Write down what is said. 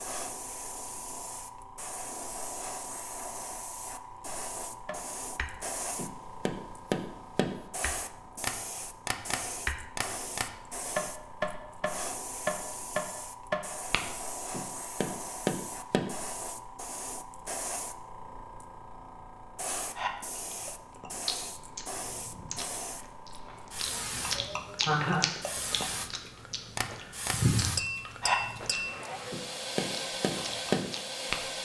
(no speech)